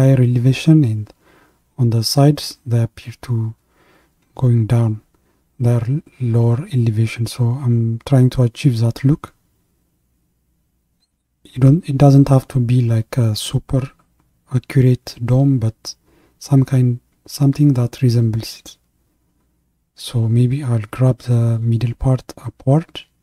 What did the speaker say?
higher elevation, and on the sides they appear to going down their lower elevation. So I'm trying to achieve that look. It doesn't have to be like a super accurate dome, but something that resembles it. So maybe I'll grab the middle part upward